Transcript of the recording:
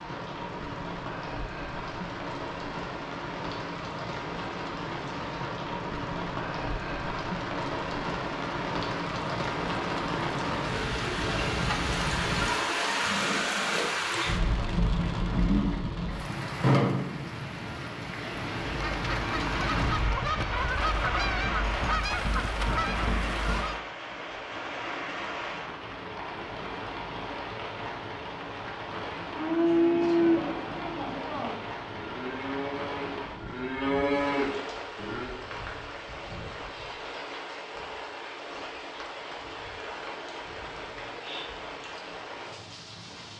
(no speech)